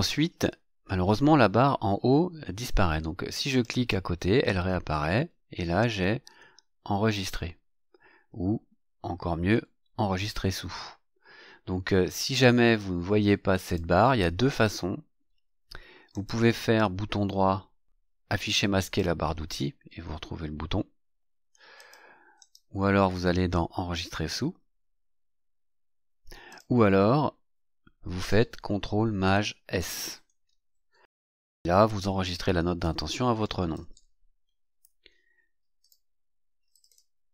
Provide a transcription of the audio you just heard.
Ensuite, malheureusement, la barre en haut disparaît. Donc si je clique à côté, elle réapparaît. Et là, j'ai enregistré. Ou, encore mieux, enregistrer sous. Donc si jamais vous ne voyez pas cette barre, il y a deux façons. Vous pouvez faire bouton droit, afficher masquer la barre d'outils, et vous retrouvez le bouton. Ou alors vous allez dans enregistrer sous. Ou alors vous faites CTRL Maj S. Là vous enregistrez la note d'intention à votre nom.